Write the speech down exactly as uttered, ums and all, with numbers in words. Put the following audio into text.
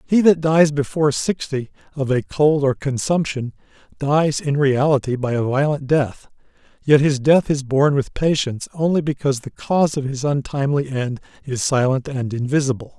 He that dies before sixty of a cold or consumption dies in reality by a violent death, yet his death is borne with patience only because the cause of his untimely end is silent and invisible.